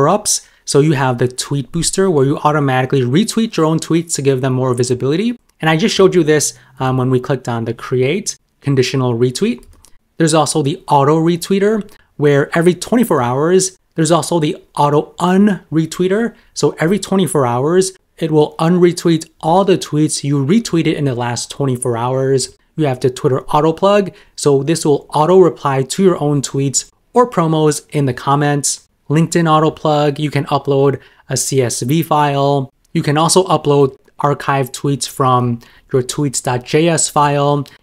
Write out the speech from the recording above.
ups. So you have the tweet booster where you automatically retweet your own tweets to give them more visibility. And I just showed you this when we clicked on the create conditional retweet. There's also the auto retweeter where every 24 hours, there's also the auto unretweeter. So every 24 hours, it will unretweet all the tweets you retweeted in the last 24 hours. You have the Twitter auto plug. So this will auto reply to your own tweets or promos in the comments. LinkedIn auto plug, you can upload a CSV file. You can also upload archived tweets from your tweets.js file.